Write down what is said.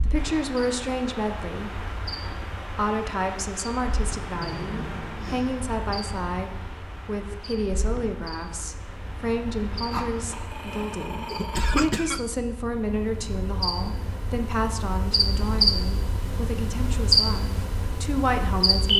The pictures were a strange medley. Autotypes of some artistic value, hanging side by side with hideous oleographs, framed in ponderous gilding. Beatrice listened for a minute or two in the hall, then passed on to the drawing room with a contemptuous laugh. 2 white helmets